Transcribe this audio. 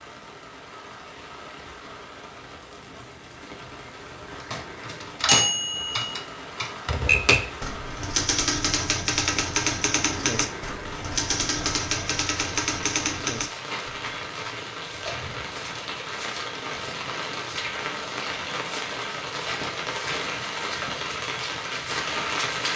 (no speech)